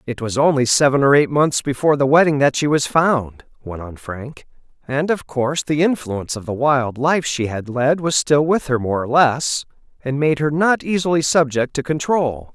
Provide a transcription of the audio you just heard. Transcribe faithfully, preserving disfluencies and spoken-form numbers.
"It was only seven or eight months before the wedding that she was found," went on Frank. "And, of course, the influence of the wild life she had led was still with her more or less, and made her not easily subject to control.